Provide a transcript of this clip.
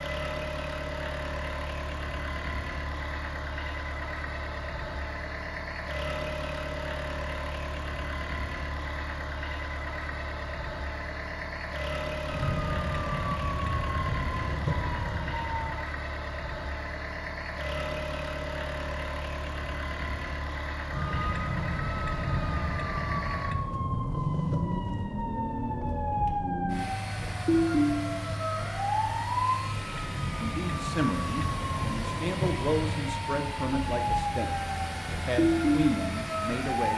Simmering, and the scandal rose and spread from it like a stench. The head between them made away